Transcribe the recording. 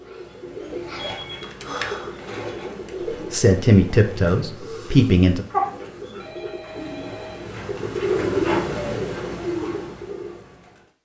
said Timmy Tiptoes, peeping into...